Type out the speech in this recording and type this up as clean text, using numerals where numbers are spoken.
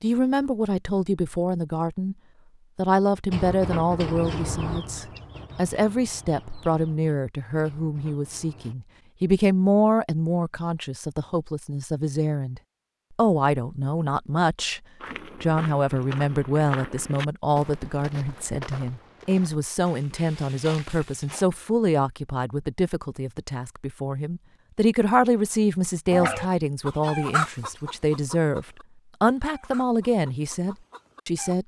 Do you remember what I told you before in the garden? That I loved him better than all the world besides? As every step brought him nearer to her whom he was seeking, he became more and more conscious of the hopelessness of his errand. Oh, I don't know, not much. John, however, remembered well at this moment all that the gardener had said to him. Ames was so intent on his own purpose and so fully occupied with the difficulty of the task before him that he could hardly receive Mrs. Dale's tidings with all the interest which they deserved. "Unpack them all again," he said. She said,